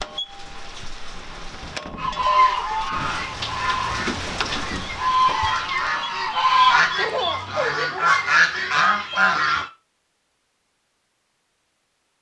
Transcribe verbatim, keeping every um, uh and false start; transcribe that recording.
(no speech)